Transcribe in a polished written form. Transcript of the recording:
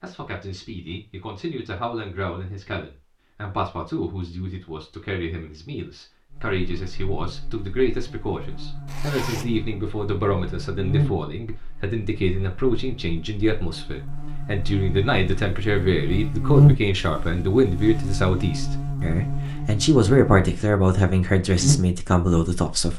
As for Captain Speedy, he continued to howl and growl in his cabin, and Passepartout, whose duty it was to carry him his meals, courageous as he was, took the greatest precautions. Ever since the evening before, the barometer suddenly falling had indicated an approaching change in the atmosphere, and during the night the temperature varied, the cold became sharper, and the wind veered to the southeast. And she was very particular about having her dresses made to come below the tops of